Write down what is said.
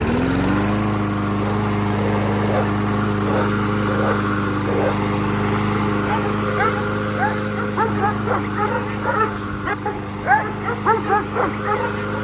(no speech)